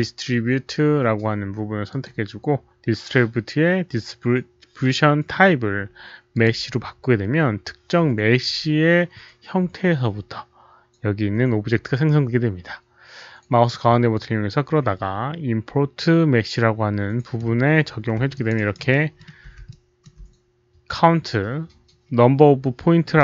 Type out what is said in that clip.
distribute라고 하는 부분을 선택해주고 distribute의 distribution 타입을 mesh로 바꾸게 되면 특정 mesh의 형태에서부터 여기 있는 오브젝트가 생성되게 됩니다. 마우스 가운데 버튼 이용해서 끌어다가 import mesh라고 하는 부분에 적용해주게 되면 이렇게 count number of point라고